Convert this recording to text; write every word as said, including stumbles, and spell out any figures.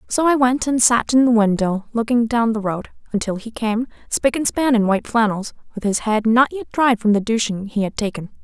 So I went and sat in the window, looking down the road, until he came, spick and span in white flannels, with his head not yet dried from the douching he had taken.